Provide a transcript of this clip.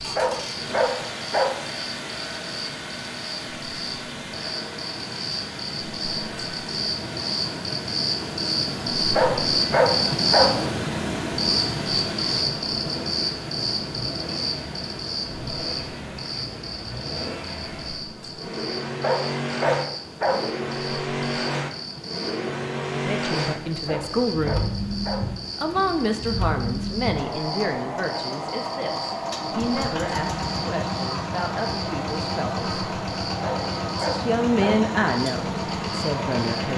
Into their schoolroom. Among Mr. Harmon's many endearing virtues is this: he never asks questions about other people's troubles. "Young men I know," said Brenda.